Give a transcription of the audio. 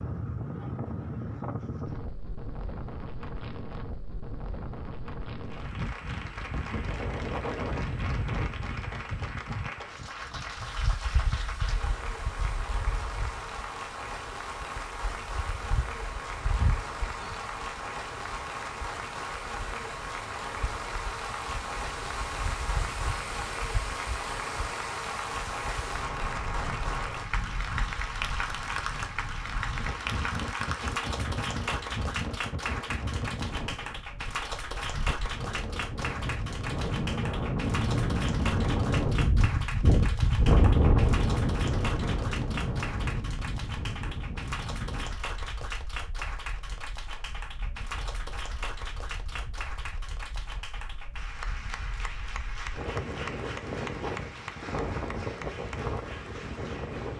(no speech)